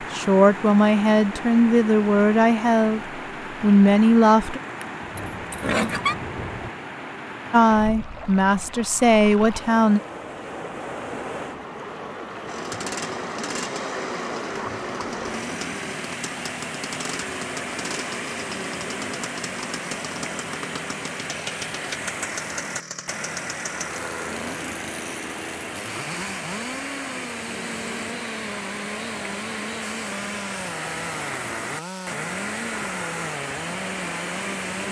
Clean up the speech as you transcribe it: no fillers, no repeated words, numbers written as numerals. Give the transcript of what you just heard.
Short while my head turned thitherward I held, when many laughed. I, Master, say what town?